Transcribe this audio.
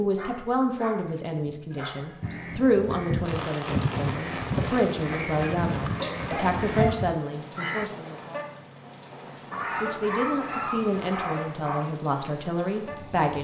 who was kept well informed of his enemy's condition, threw, on the 27th of December, a bridge over the Galiano, attacked the French suddenly, and forced them to fight, which they did not succeed in entering until they had lost artillery, baggage,